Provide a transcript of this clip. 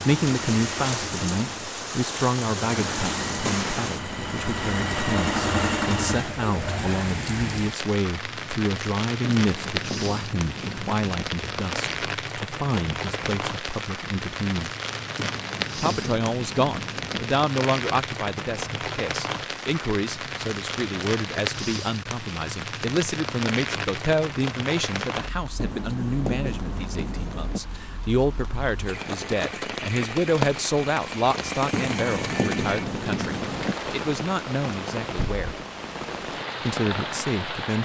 Making the canoe fast for the night, we strung our baggage packs upon the paddle which we carried between us, and set out along a devious way through a driving mist which blackened the twilight into dusk, to find his place of public entertainment. Tarpeton was gone. Madame no longer occupied the desk at the Caisse. Inquiries, so discreetly worded as to be uncompromising, elicited from the maitre d'hotel the information that the house had been under new management these 18 months. The old proprietor was dead, and his widow had sold out, lock, stock, and barrel, and retired to the country. It was not known exactly where. Considered it safe to venture